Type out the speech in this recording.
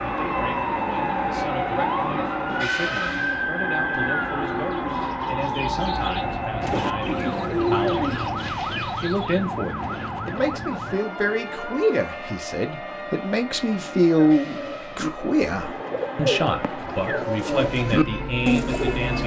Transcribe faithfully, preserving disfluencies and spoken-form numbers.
Hey Frank, when the son of Directlife was signaling, he started out to look for his ghosts, and as they sometimes passed the night in the colony, he looked in for them. It makes me feel very queer, he said. It makes me feel queer. In shock, but reflecting that the aim of the dancing